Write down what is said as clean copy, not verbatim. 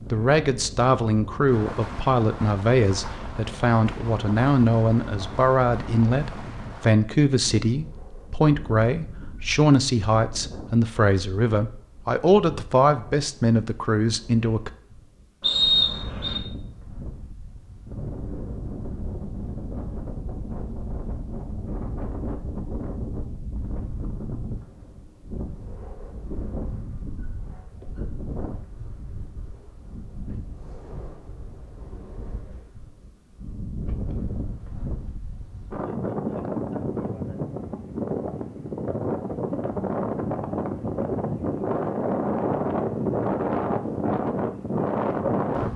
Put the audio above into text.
The ragged, starveling crew of pilot Narvaez had found what are now known as Burrard Inlet, Vancouver City, Point Grey, Shaughnessy Heights and the Fraser River. I ordered the 5 best men of the cruise into a